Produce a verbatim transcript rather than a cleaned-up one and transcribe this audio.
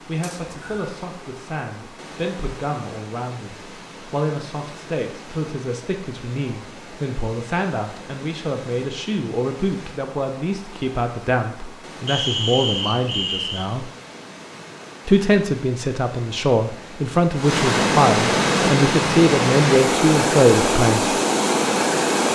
We have but to fill a soft with sand, then put gum all round it. While in a soft state, till it is as thick as we need, then pour the sand out, and we shall have made a shoe or a boot that will at least keep out the damp. And that is more than mine do just now. Two tents had been set up on the shore, in front of which was a fire, and we could see that men went to and fro with planks.